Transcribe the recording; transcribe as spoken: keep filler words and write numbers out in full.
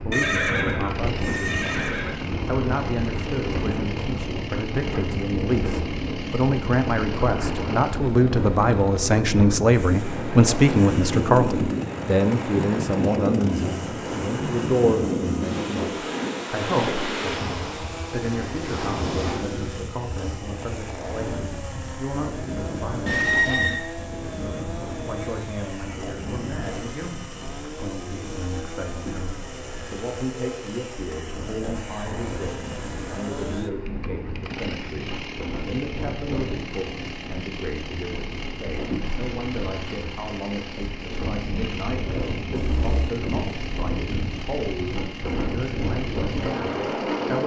belief that would not love me. I would not be understood as wishing to teach you or to dictate to you any beliefs, but only grant my request not to allude to the Bible as sanctioning slavery when speaking with Mister Carlton. Then, feeling somewhat uneasy, he went to the door and never knocked. I hope, said he, that in your future conversation with Mister Carlton on the subject of slavery, you will not speak of the Bible as sanctioning. Why, Georgiana, my dear, you are mad, inhuman, exclaimed he in an excited tone. So what we take to your fears to hold you high reserve under the reopened gate of the cemetery, when the chaplain with his book and the grave to hear what you say. No wonder I said how long it takes to strike midnight. This is not so not striking. Hold. Good and mighty mistake.